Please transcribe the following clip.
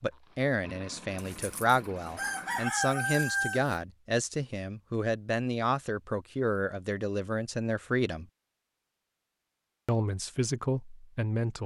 But Aaron and his family took Raguel and sung hymns to God, as to him who had been the author-procurer of their deliverance and their freedom. Ailments physical and mental.